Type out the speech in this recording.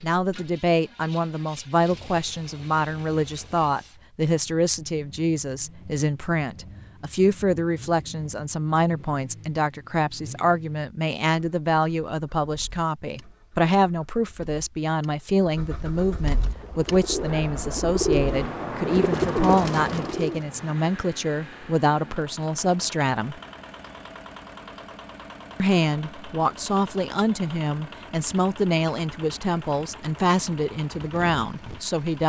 Now that the debate on one of the most vital questions of modern religious thought, the historicity of Jesus, is in print, a few further reflections on some minor points in Dr. Crapsey's argument may add to the value of the published copy. But I have no proof for this beyond my feeling that the movement with which the name is associated could even for Paul not have taken its nomenclature without a personal substratum. Hand walked softly unto him, and smote the nail into his temples, and fastened it into the ground. So he died.